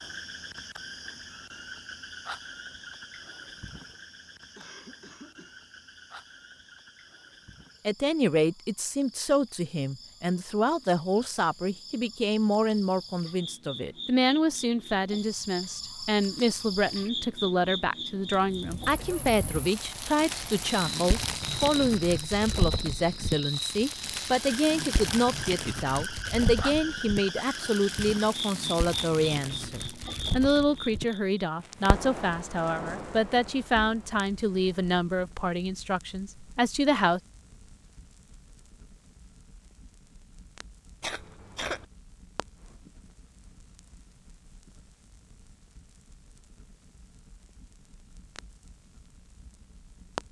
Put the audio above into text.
At any rate, it seemed so to him, and throughout the whole supper he became more and more convinced of it. The man was soon fed and dismissed, and Miss Le Breton took the letter back to the drawing room. Akim Petrovich tried to chuckle, following the example of His Excellency, but again he could not get it out, and again he made absolutely no consolatory answer. And the little creature hurried off, not so fast, however, but that she found time to leave a number of parting instructions as to the house